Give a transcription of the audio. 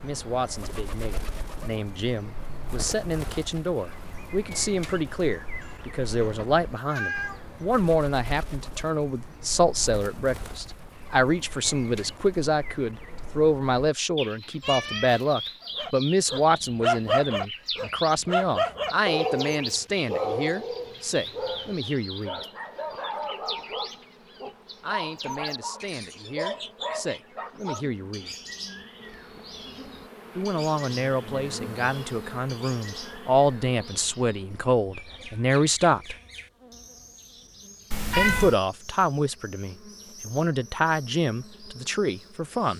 Miss Watson's big mate, named Jim, was sitting in the kitchen door. We could see him pretty clear, because there was a light behind him. One morning I happened to turn over the salt cellar at breakfast. I reached for some of it as quick as I could to throw over my left shoulder and keep off the bad luck, but Miss Watson was in ahead of me and crossed me off. I ain't the man to stand it, you hear? Say, let me hear you read. I ain't the man to stand it, you hear? Say, let me hear you read. We went along a narrow place and got into a kind of room, all damp and sweaty and cold, and there we stopped. 10 foot off, Tom whispered to me and wanted to tie Jim to the tree for fun.